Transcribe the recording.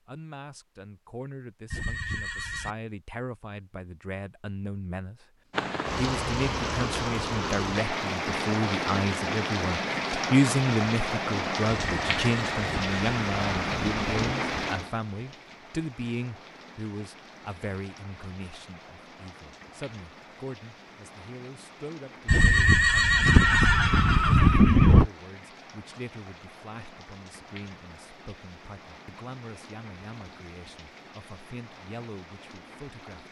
Unmasked and cornered at this function of a society terrified by the dread unknown menace, he was to make the transformation directly before the eyes of everyone, using the mythical drug which changed him from the young man of good homes and family to the being who was a very incarnation of evil. Suddenly, Gordon, as the hero, strode up to the words which later would be flashed upon the screen in a spoken title. The glamorous Yama Yama creation of a faint yellow which would photograph